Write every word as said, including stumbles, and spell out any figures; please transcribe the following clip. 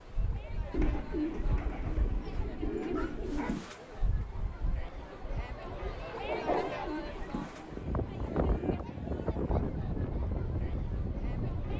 (no speech)